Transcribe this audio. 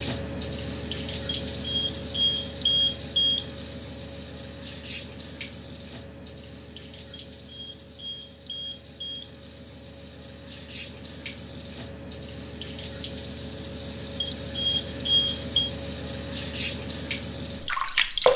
(no speech)